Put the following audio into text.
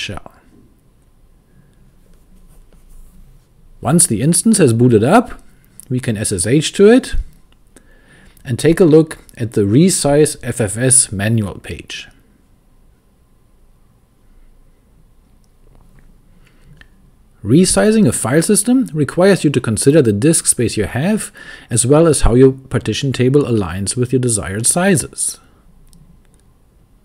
shell. Once the instance has booted up, we can SSH to it and take a look at the resize FFS manual page. Resizing a file system requires you to consider the disk space you have, as well as how your partition table aligns with your desired sizes.